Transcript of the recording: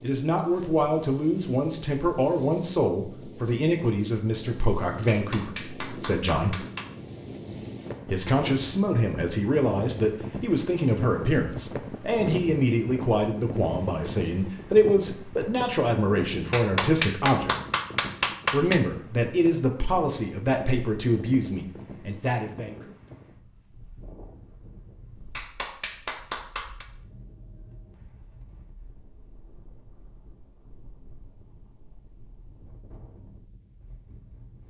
It is not worthwhile to lose one's temper or one's soul for the iniquities of Mr. Pocock Vancouver, said John. His conscience smote him as he realized that he was thinking of her appearance, and he immediately quieted the qualm by saying that it was but natural admiration for an artistic object. Remember that it is the policy of that paper to abuse me, and that if Vancouver...